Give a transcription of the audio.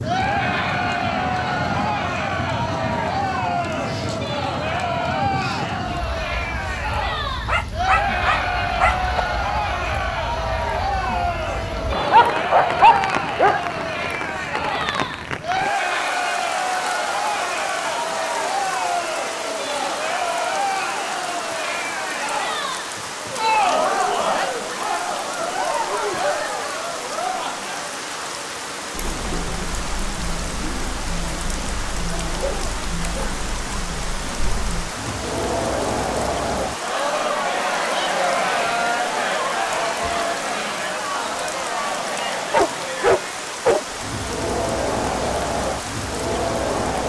(no speech)